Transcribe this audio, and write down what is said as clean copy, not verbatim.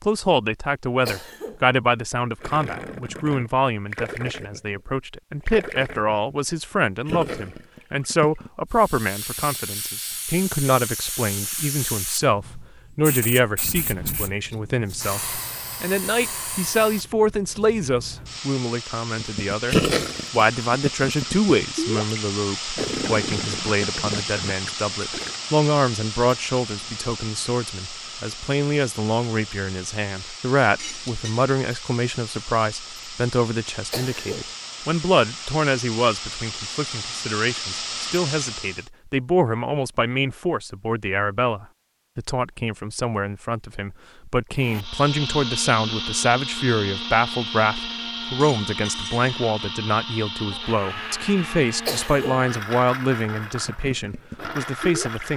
Close hold, they tacked to weather, guided by the sound of combat, which grew in volume and definition as they approached it. And Pitt, after all, was his friend and loved him, and so a proper man for confidences. Kane could not have explained, even to himself, nor did he ever seek an explanation within himself. And at night, he sallies forth and slays us, gloomily commented the other. Why divide the treasure 2 ways, murmured Leloup, wiping his blade upon the dead man's doublet. Long arms and broad shoulders betokened the swordsman, as plainly as the long rapier in his hand. The rat, with a muttering exclamation of surprise, bent over the chest indicated. When Blood, torn as he was between conflicting considerations, still hesitated, they bore him almost by main force aboard the Arabella. The taunt came from somewhere in front of him, but Kane, plunging toward the sound with the savage fury of baffled wrath, roamed against a blank wall that did not yield to his blow. Its keen face, despite lines of wild living and dissipation, was the face of a thing